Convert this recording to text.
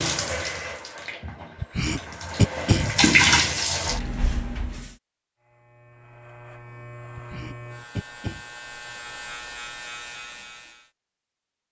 (no speech)